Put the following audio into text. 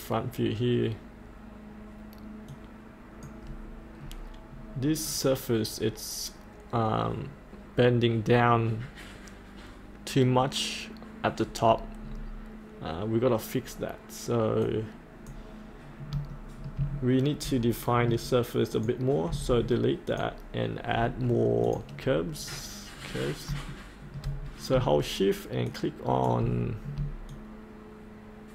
front view here. This surface, it's bending down too much at the top. We gotta fix that, so we need to define the surface a bit more. So delete that and add more curves. So hold shift and click on